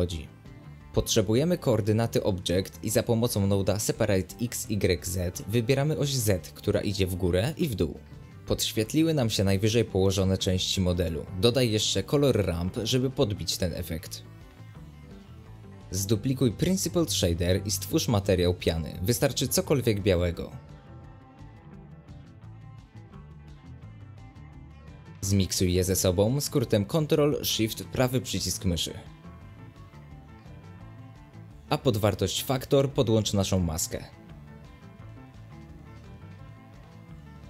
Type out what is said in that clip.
chodzi. Potrzebujemy koordynaty object i za pomocą noda separate x, y, z wybieramy oś z, która idzie w górę i w dół. Podświetliły nam się najwyżej położone części modelu. Dodaj jeszcze kolor ramp, żeby podbić ten efekt. Zduplikuj Principled Shader i stwórz materiał piany. Wystarczy cokolwiek białego. Zmiksuj je ze sobą skrótem Ctrl+Shift prawy przycisk myszy. A pod wartość Factor podłącz naszą maskę.